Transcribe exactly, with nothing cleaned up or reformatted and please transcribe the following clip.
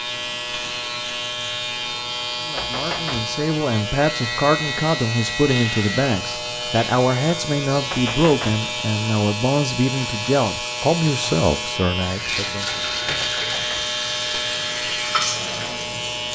Like Martin and Sable and patch of carton cotton he's putting into the bags, that our heads may not be broken and our bones beaten to jelly. Calm yourself, Sir Knight, said Don Quixote.